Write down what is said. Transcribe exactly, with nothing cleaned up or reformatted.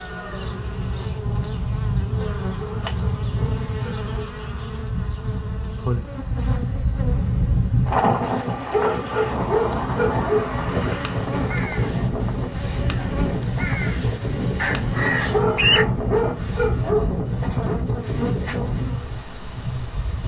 Full.